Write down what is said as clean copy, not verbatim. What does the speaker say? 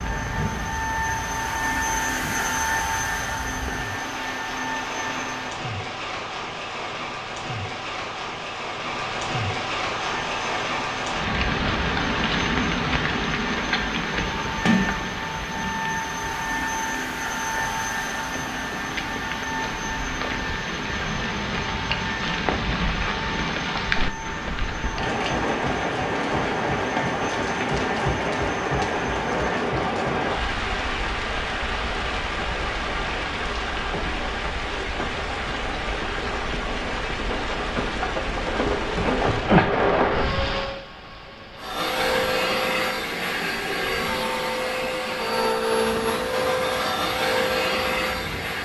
(no speech)